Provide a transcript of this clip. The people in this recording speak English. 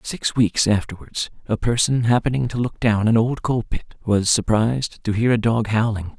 6 weeks afterwards, a person happening to look down an old coal pit was surprised to hear a dog howling.